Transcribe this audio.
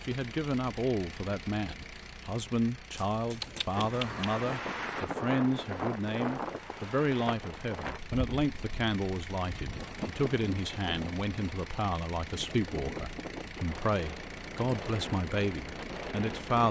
She had given up all for that man. Husband, child, father, mother, her friends, her good name, the very light of heaven. When at length the candle was lighted, he took it in his hand and went into the parlour like a sleepwalker, and prayed, "God bless my baby, and its father